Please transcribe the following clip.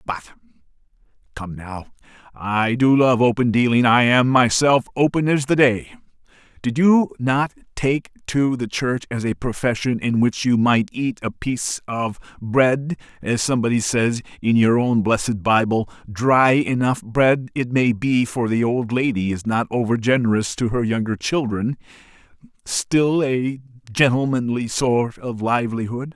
But come now, I do love open dealing. I am myself open as the day. Did you not take to the church as a profession in which you might eat a piece of bread, as somebody says in your own blessed Bible, dry enough bread it may be, for the old lady is not overgenerous to her younger children, still a gentlemanly sort of livelihood?